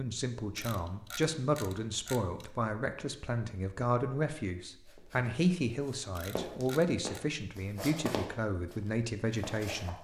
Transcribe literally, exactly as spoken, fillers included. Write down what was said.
and simple charm, just muddled and spoilt by a reckless planting of garden refuse, and heathy hillsides already sufficiently and beautifully clothed with native vegetation